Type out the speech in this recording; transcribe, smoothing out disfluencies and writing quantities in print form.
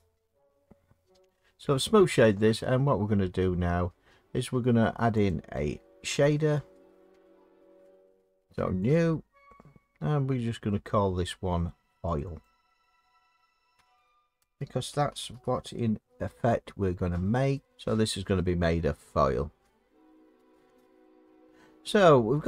So I've smooth shaded this, and what we're going to do now is we're going to add in a shader. So new, and we're just going to call this one oil, because that's what in effect we're going to make. So this is going to be made of foil. So we've got